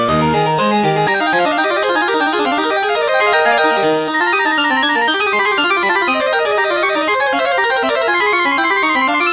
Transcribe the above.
(no speech)